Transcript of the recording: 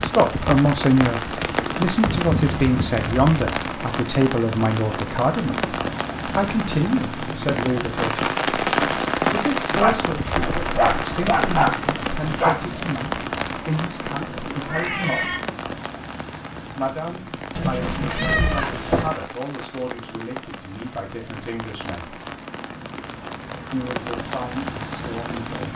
Stop, Monseigneur. Listen to what is being said yonder, at the table of my Lord the Cardinal. I continue, said Louis XIV. Is it also true that St. Michael penetrated tonight in his camp and carried him off? Madame, I have recently had to parrot all the stories related to me by different Englishmen. You will find so on